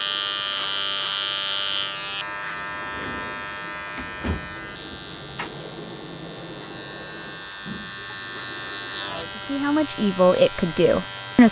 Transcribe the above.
To see how much evil it could do.